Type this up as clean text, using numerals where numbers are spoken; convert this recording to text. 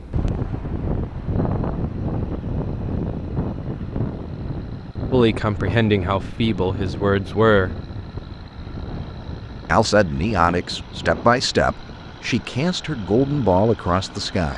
Fully comprehending how feeble his words were. Al said neonics, step by step, she cast her golden ball across the sky.